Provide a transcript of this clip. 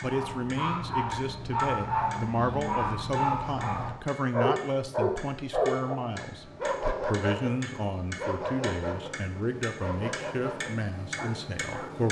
but its remains exist today, the marvel of the southern continent, covering not less than 20 square miles. Provisions on for 2 days and rigged up a makeshift mast and sail.